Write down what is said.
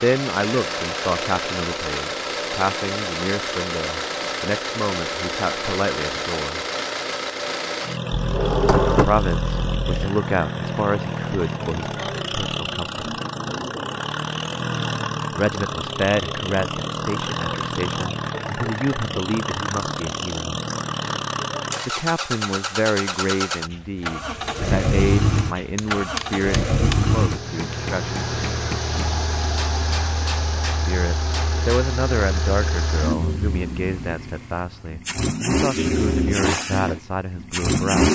Then I looked and saw Captain Littlepage passing the nearest window. The next moment he tapped politely at the door. Providence was to look out as far as he could for his personal comfort. The regiment was fed and caressed at station after station until the youth had believed that he must be a hero. The captain was very grave indeed, and I made my inward spirit keep close to his profession. Spirit, there was another and darker girl whom he had gazed at steadfastly. I thought she grew demurely sad at sight of his blue brow.